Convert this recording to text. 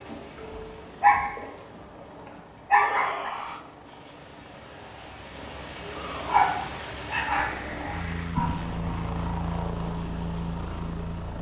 (no speech)